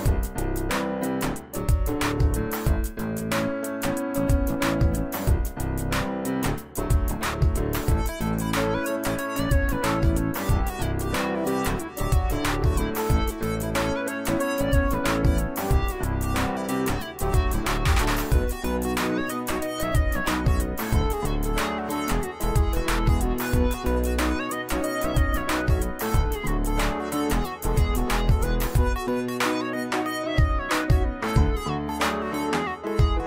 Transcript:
(no speech)